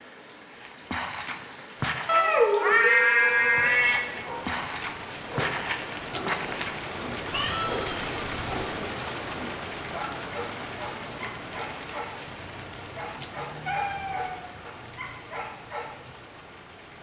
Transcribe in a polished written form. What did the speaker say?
(no speech)